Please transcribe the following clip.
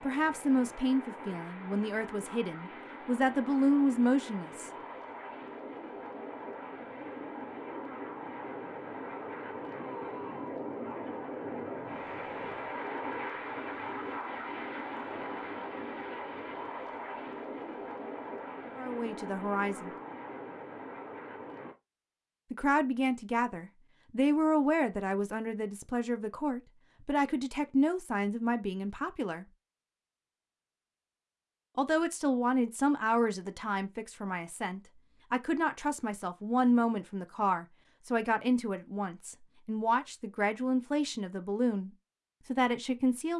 Perhaps the most painful feeling when the Earth was hidden was that the balloon was motionless. Far away to the horizon. The crowd began to gather. They were aware that I was under the displeasure of the court, but I could detect no signs of my being unpopular. Although it still wanted some hours of the time fixed for my ascent, I could not trust myself one moment from the car, so I got into it at once, and watched the gradual inflation of the balloon, so that it should conceal